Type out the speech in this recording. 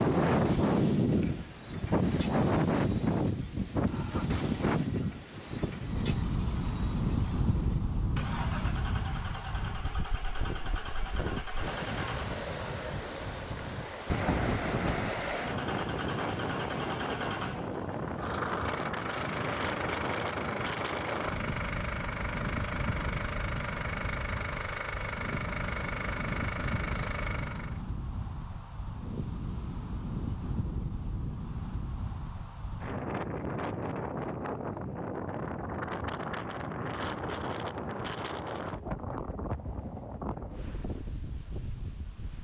(no speech)